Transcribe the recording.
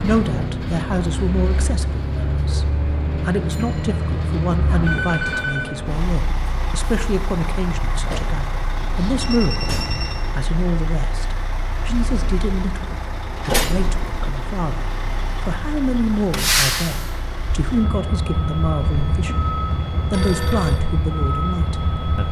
No doubt their houses were more accessible than ours, and it was not difficult for one uninvited to make his way in, especially upon occasion of such a gathering. And this miracle, as in all the rest, Jesus did in little, but great work on the Father. For how many more are there to whom God has given the marvel of vision than those blind whom the Lord enlightened?